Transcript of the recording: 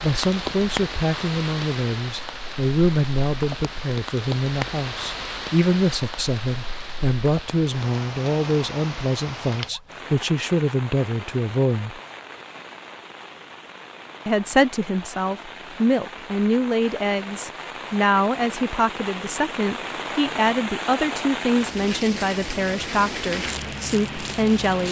By some closer packing among the neighbors, a room had now been prepared for him in the house. Even this upset him, and brought to his mind all those unpleasant thoughts which he should have endeavoured to avoid. He had said to himself, milk and new laid eggs. Now, as he pocketed the second, he added the other two things mentioned by the parish doctor, soup and jelly.